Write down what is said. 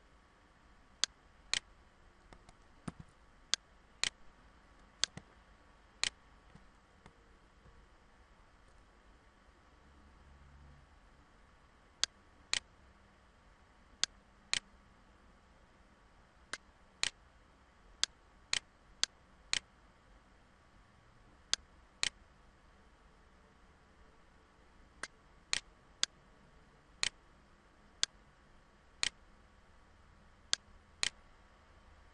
(no speech)